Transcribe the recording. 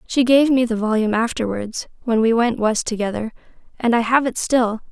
She gave me the volume afterwards, when we went west together, and I have it still,